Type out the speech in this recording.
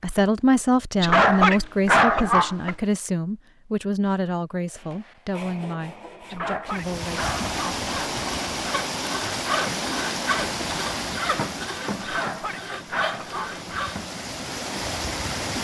I settled myself down in the most graceful position I could assume, which was not at all graceful, doubling my objectionable legs.